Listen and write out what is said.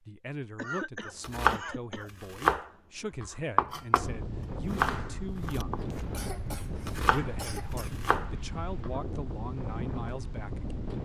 The editor looked at the small, tow-haired boy, shook his head, and said, "You are too young." With a heavy heart, the child walked the long 9 miles back again.